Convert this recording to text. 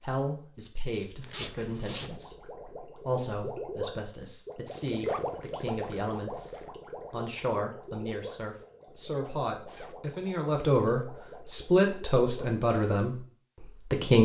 Hell is paved with good intentions. Also, asbestos. At sea, the king of the elements. On shore, a mere serf. Serve hot. If any are left over, split, toast, and butter them. The king